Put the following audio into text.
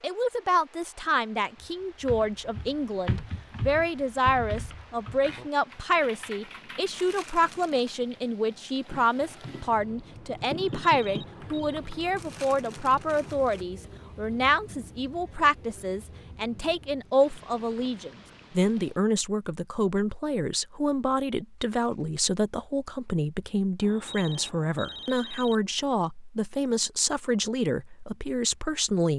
It was about this time that King George of England, very desirous of breaking up piracy, issued a proclamation in which he promised pardon to any pirate who would appear before the proper authorities, renounce his evil practices, and take an oath of allegiance. Then the earnest work of the Coburn Players, who embodied it devoutly so that the whole company became dear friends forever. Howard Shaw, the famous suffrage leader, appears personally